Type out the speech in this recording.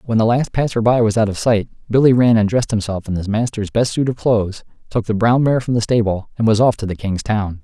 When the last passerby was out of sight, Billy ran and dressed himself in his master's best suit of clothes, took the brown mare from the stable, and was off to the king's town.